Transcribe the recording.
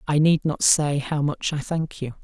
I need not say how much I thank you.